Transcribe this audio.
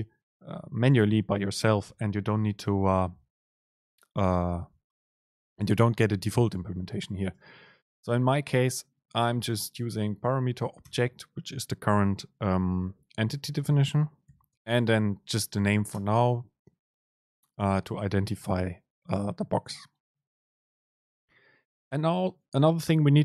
manually by yourself, and you don't need to and you don't get a default implementation here. So in my case, I'm just using parameter object, which is the current entity definition, and then just the name for now to identify the box. And now another thing we need